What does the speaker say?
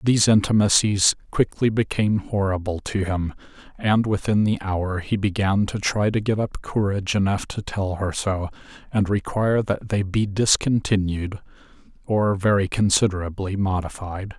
These intimacies quickly became horrible to him, and within the hour he began to try to give up courage enough to tell her so, and require that they be discontinued, or very considerably modified.